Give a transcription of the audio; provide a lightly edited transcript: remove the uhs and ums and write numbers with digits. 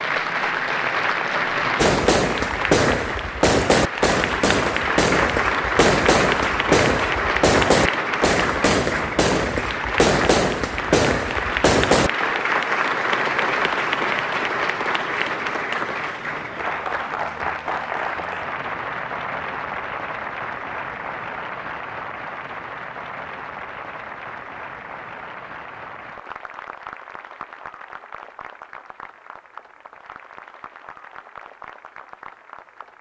(no speech)